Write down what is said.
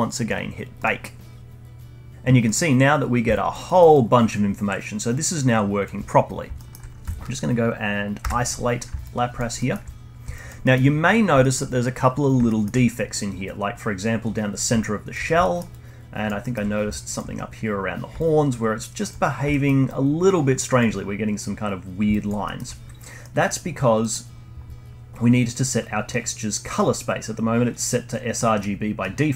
once again hit bake. And you can see now that we get a whole bunch of information. So this is now working properly. I'm just going to go and isolate Lapras here. Now you may notice that there's a couple of little defects in here, like for example down the center of the shell, and I think I noticed something up here around the horns where it's just behaving a little bit strangely. We're getting some kind of weird lines. That's because we needed to set our texture's color space. At the moment it's set to sRGB by default.